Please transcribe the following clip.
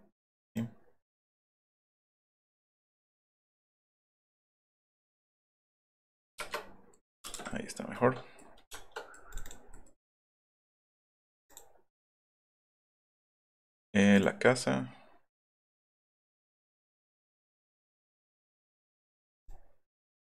Ahí está mejor. La casa.